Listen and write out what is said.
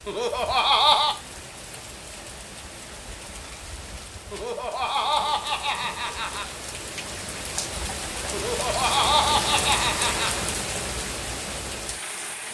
(no speech)